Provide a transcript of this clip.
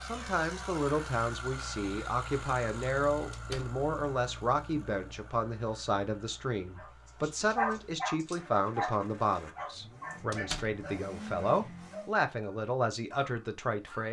Sometimes the little towns we see occupy a narrow and more or less rocky bench upon the hillside of the stream, but settlement is chiefly found upon the bottoms," remonstrated the young fellow, laughing a little as he uttered the trite phrase.